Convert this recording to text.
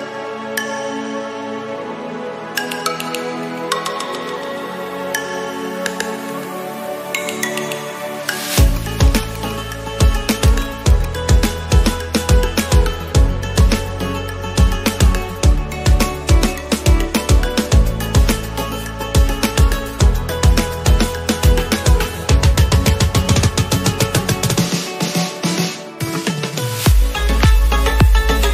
(no speech)